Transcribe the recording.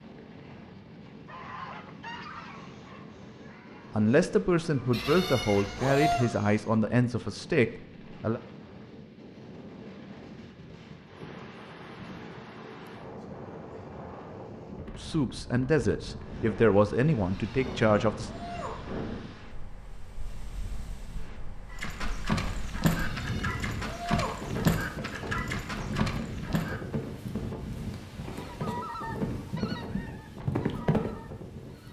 Unless the person who drilled the hole carried his eyes on the ends of a stick, souks and deserts, if there was anyone to take charge of the